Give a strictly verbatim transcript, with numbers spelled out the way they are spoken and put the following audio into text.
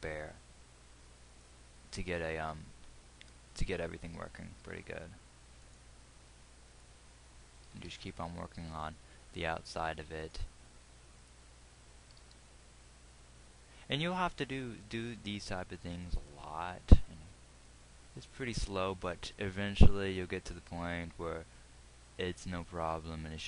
bear to get a um to get everything working pretty good. And just keep on working on the outside of it. And you'll have to do do these type of things a lot. And it's pretty slow, but eventually you'll get to the point where it's no problem and it's